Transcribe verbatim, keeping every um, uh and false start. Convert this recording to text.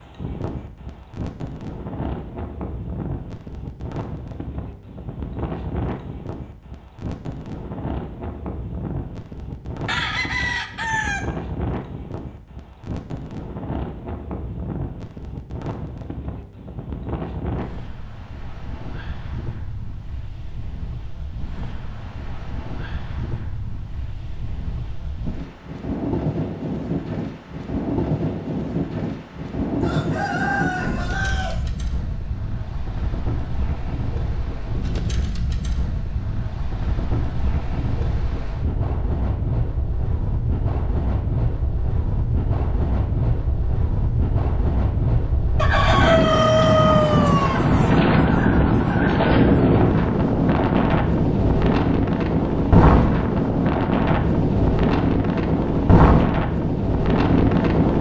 (no speech)